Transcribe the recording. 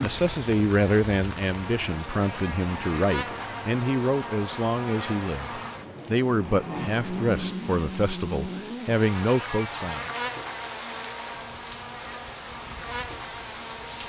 Necessity rather than ambition prompted him to write, and he wrote as long as he lived. They were but half dressed for the festival, having no coats on.